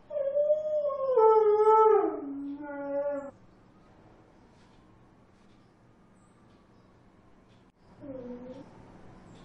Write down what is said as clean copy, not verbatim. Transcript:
(no speech)